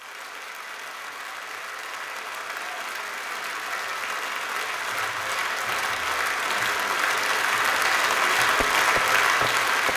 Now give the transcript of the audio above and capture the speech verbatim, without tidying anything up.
(no speech)